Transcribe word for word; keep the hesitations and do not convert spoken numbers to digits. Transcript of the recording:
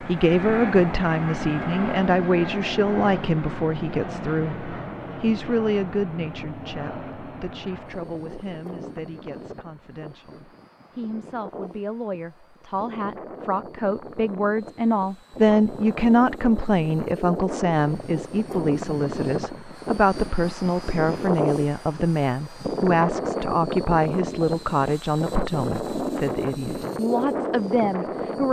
He gave her a good time this evening, and I wager she'll like him before he gets through. He's really a good-natured chap. The chief trouble with him is that he gets confidential. He himself would be a lawyer. Tall hat, frock coat, big words, and all. Then you cannot complain if Uncle Sam is equally solicitous about the personal paraphernalia of the man who asks to occupy his little cottage on the Potomac, said the idiot. Lots of them who